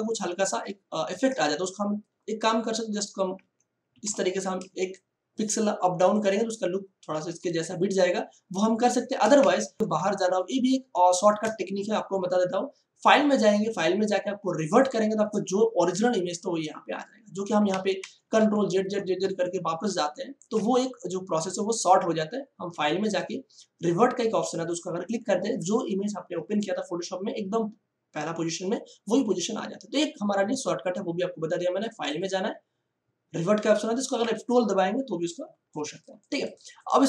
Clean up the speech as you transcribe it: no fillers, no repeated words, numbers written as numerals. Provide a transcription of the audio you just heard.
कुछ हल्का सा एक इफेक्ट आ जाता है, उसको हम एक काम कर सकते हैं, जस्ट हम इस तरीके से हम एक पिक्सल अप डाउन करेंगे तो उसका लुक थोड़ा सा इसके जैसा बिट जाएगा, वो हम कर सकते हैं। अदरवाइज तो बाहर जाना हो, ये भी एक शॉर्टकट टेक्निक है, आपको बता देता हूँ। फाइल में जाएंगे, फाइल में जाके आपको रिवर्ट करेंगे तो आपको जो ओरिजिनल इमेज था वो यहाँ पे आ जाएगा, जो कि हम यहाँ पे कंट्रोल Z करके वापस जाते हैं तो वो एक जो प्रोसेस है वो शॉर्ट हो जाता है। हम फाइल में जाके रिवर्ट का एक ऑप्शन है तो उसको अगर क्लिक करते हैं, जो इमेज आपने ओपन किया था फोटोशॉप में एकदम पहला पोजीशन में वही पोजीशन आ जाता है। तो एक हमारा लिए शॉर्टकट है, वो भी आपको बता दिया मैंने। फाइल में जाना है, रिवर्ट का ऑप्शन है, इसको अगर F12 दबाएंगे तो भी उसका हो सकता है। ठीक है, अब